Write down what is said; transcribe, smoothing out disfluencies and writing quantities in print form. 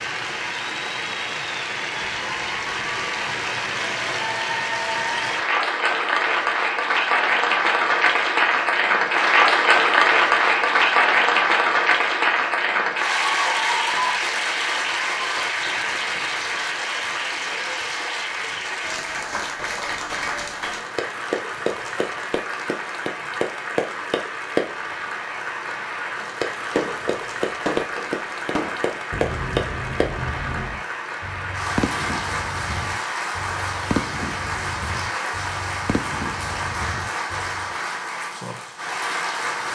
(no speech)